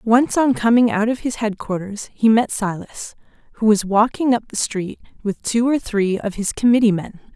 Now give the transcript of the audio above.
Once on coming out of his headquarters, he met Silas, who was walking up the street with 2 or 3 of his committee men.